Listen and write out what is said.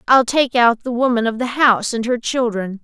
I'll take out the woman of the house and her children.